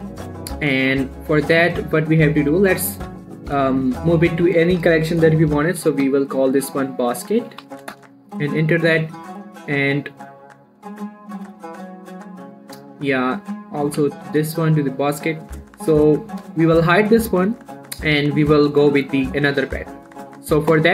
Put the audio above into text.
And for that, what we have to do, let's move it to any collection that we wanted. So we will call this one basket and enter that. And yeah, also this one to the basket. So we will hide this one and we will go with the another pattern. So for that